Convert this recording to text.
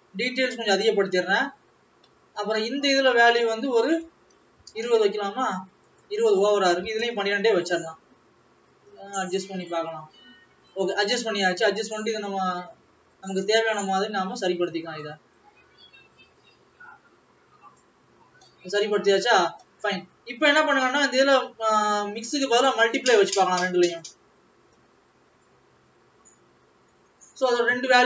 Details கொஞ்சம் அதிகப்படுத்திடுறேன். அப்புறம் இந்த இதில் வேல்யூ வந்து ஒரு 20 வைக்கலாமா, 20 ஓவராக இருக்குது. இதுலேயும் 12 வச்சிடலாம். அட்ஜஸ்ட் பண்ணி பார்க்கலாம். ஓகே, அட்ஜஸ்ட் பண்ணியாச்சு. அட்ஜஸ்ட் பண்ணிட்டு இதை நமக்கு தேவையான மாதிரி நாம் சரிப்படுத்திக்கலாம். இதை சரிப்படுத்தியாச்சா, ஃபைன். இப்போ என்ன பண்ணுங்கன்னா இந்த இதில் மிக்ஸுக்கு பதிலாக மல்டிப்ளை வச்சு பார்க்கலாம் ரெண்டுலையும். ஸோ அதோட 2 வேல்யூ